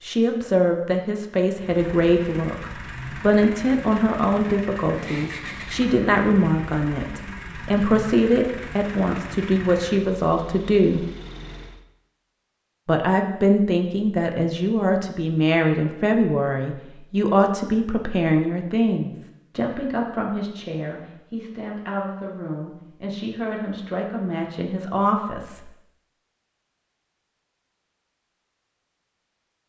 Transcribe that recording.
She observed that his face had a grave look, but intent on her own difficulties, she did not remark on it, and proceeded at once to do what she resolved to do. "But I've been thinking that as you are to be married in February, you ought to be preparing your things." Jumping up from his chair, he stamped out of the room, and she heard him strike a match in his office.